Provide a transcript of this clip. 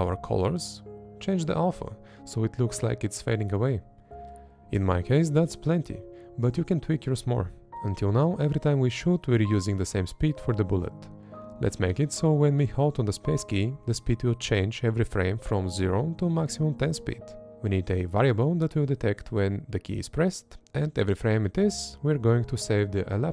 our colors, change the alpha, so it looks like it's fading away. In my case, that's plenty, but you can tweak yours more. Until now, every time we shoot, we're using the same speed for the bullet. Let's make it so when we hold on the space key, the speed will change every frame from 0 to maximum 10 speed. We need a variable that will detect when the key is pressed, and every frame it is, we're going to save the elapsed